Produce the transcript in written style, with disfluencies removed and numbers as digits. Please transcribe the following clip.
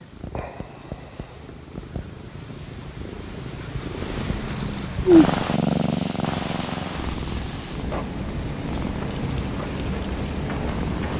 (no speech)